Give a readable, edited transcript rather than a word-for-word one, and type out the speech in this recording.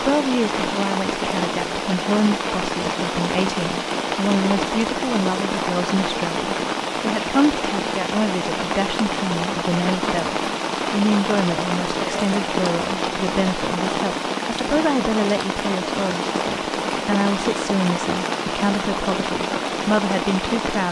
12 years before I went to Canada, when Helen Bosley was looking 18, and one of the most beautiful and lovable girls in Australia, we had come to Kattegat on a visit to dashing family of the name of Bella, in the enjoyment of a most extended furlough for the benefit of his health. I suppose I had better let you tell your story, she said, and I will sit still and listen. Account of her poverty. Mother had been too proud